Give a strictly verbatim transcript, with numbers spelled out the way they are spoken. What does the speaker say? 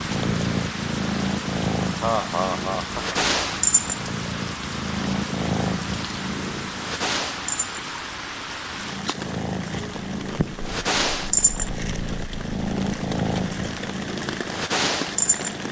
Ha ha ha ha.